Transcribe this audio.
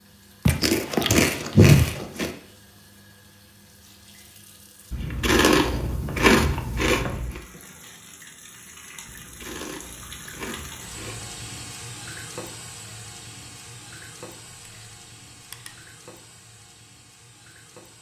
(no speech)